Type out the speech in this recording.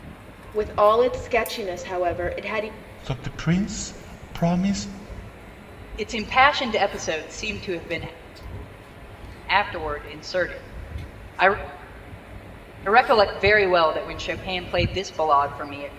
With all its sketchiness, however, it had... But the prince promised... Its impassioned episodes seem to have been afterward inserted. I recollect very well that when Chopin played this ballade for me,